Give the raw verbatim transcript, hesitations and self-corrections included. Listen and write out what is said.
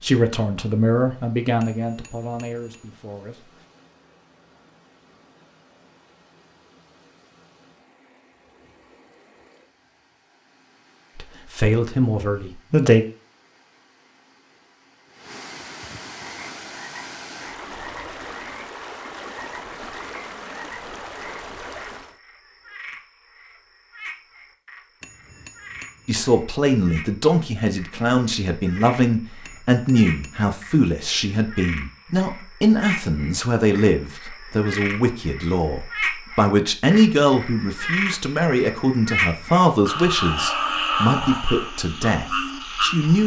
She returned to the mirror and began again to put on airs before it. Failed him utterly. The day She saw plainly the donkey-headed clown she had been loving, and knew how foolish she had been. Now, in Athens, where they lived, there was a wicked law, by which any girl who refused to marry according to her father's wishes might be put to death. She knew